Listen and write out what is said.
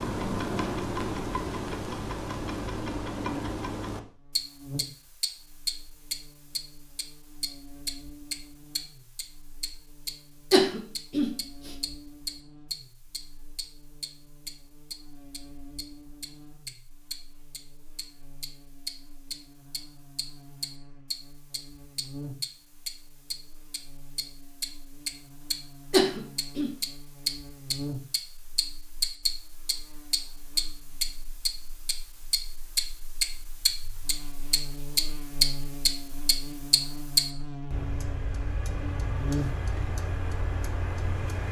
(no speech)